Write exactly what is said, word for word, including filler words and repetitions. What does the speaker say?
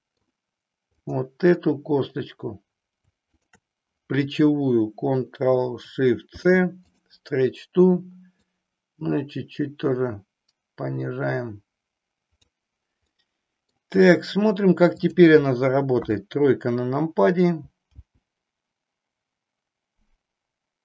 вот эту косточку плечевую контрол-шифт-C, стретч ту, ну и чуть-чуть тоже понижаем. Так, смотрим, как теперь она заработает. Тройка на нампаде.